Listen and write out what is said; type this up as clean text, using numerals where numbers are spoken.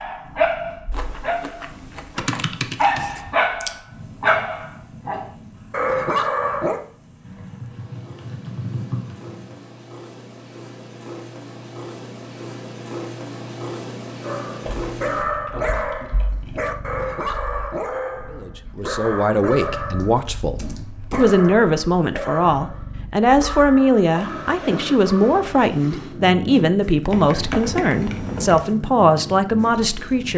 Were so wide awake and watchful. It was a nervous moment for all, and as for Amelia, I think she was more frightened than even the people most concerned. Selfin paused like a modest creature